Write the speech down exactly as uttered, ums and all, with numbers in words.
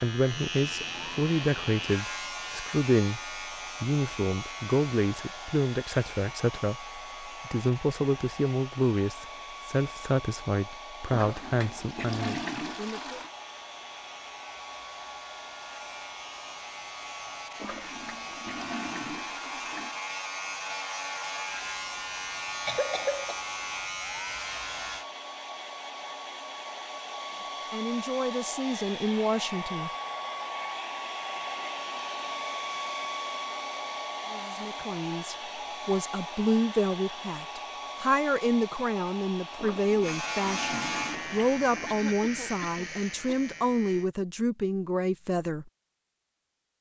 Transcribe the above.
and when he is fully decorated, screwed in, uniformed, gold-laced, plumed, et cetera, et cetera, it is impossible to see a more glorious, self-satisfied, proud, handsome animal. And enjoy the season in Washington. Missus McLean's was a blue velvet hat, higher in the crown than the prevailing fashion, rolled up on one side and trimmed only with a drooping gray feather.